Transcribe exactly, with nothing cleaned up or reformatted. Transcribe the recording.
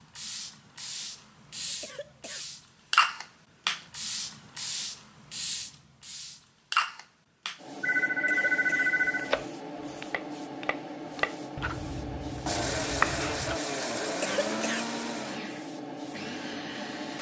(no speech)